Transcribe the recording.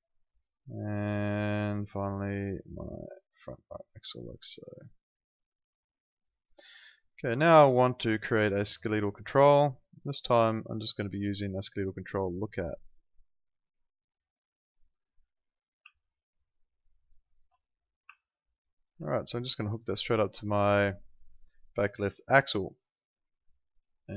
And finally my front right axle like so. Okay, now I want to create a skeletal control. This time I'm just going to be using a skeletal control lookat. Alright, so I'm just going to hook that straight up to my back left axle.